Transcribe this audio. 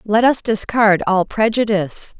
Let us discard all prejudice.